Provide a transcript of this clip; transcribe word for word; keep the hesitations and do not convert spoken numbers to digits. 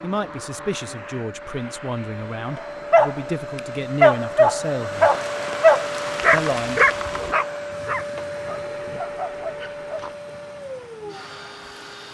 You might be suspicious of George Prince wandering around. It will be difficult to get near enough to assail him. The line.